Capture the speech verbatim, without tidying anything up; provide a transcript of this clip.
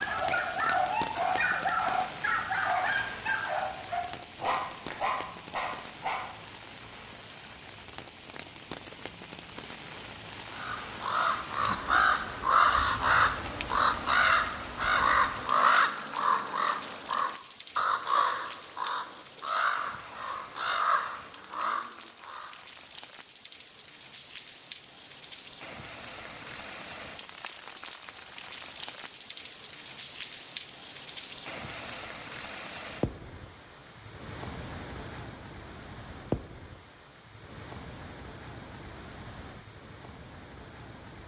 (no speech)